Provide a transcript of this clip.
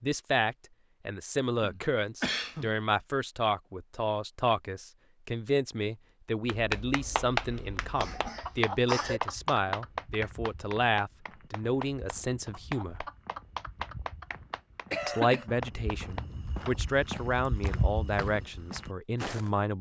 This fact and the similar occurrence during my first talk with Taj Tarkas convinced me that we had at least something in common, the ability to smile, therefore to laugh, denoting a sense of humor. It's like vegetation, which stretched around me in all directions for interminable